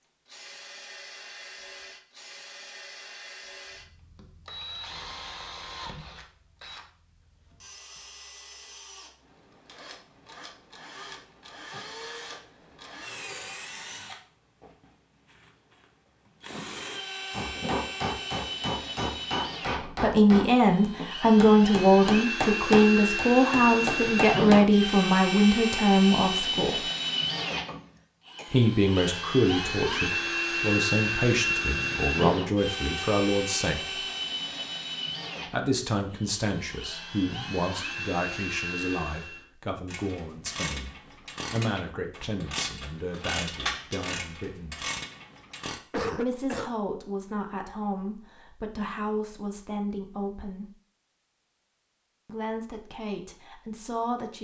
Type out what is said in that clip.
But in the end, I'm going to Walden to clean the schoolhouse and get ready for my winter term of school. He, being most cruelly tortured, bore the same patiently, or rather joyfully, for our Lord's sake. At this time Constantius, who, whilst Diocletian was alive, governed Gaul and Spain, a man of great clemency and urbanity, died in Britain. Mrs. Holt was not at home, but the house was standing open. I glanced at Kate and saw that she